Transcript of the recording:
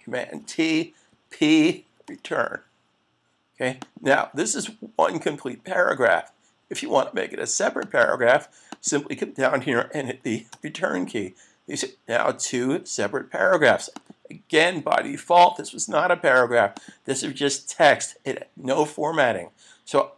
Command T, P, return. Okay, now this is one complete paragraph. If you want to make it a separate paragraph, simply come down here and hit the return key. These are now two separate paragraphs. Again, by default, this was not a paragraph. This is just text. It had no formatting. So